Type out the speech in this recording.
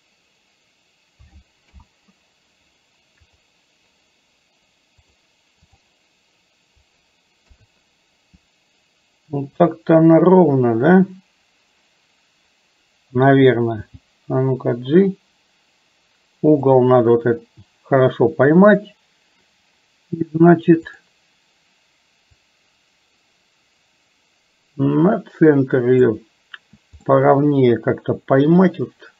Вот так-то она ровно, да? Наверное. А ну-ка, G. Угол надо вот это хорошо поймать. И, значит, на центр ее поровнее как-то поймать. Вот